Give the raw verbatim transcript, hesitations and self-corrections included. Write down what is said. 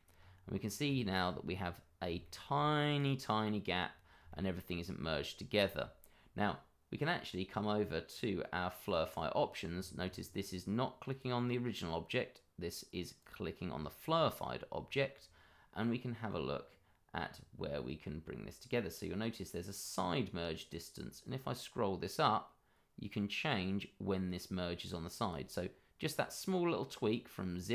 And we can see now that we have a tiny, tiny gap and everything isn't merged together. Now, we can actually come over to our Flurify options. Notice this is not clicking on the original object. This is clicking on the Flurified object. And we can have a look at where we can bring this together. So you'll notice there's a side merge distance. And if I scroll this up, you can change when this merge is on the side. So just that small little tweak from zero